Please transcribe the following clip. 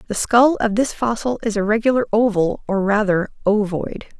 The skull of this fossil is a regular oval, or rather ovoid.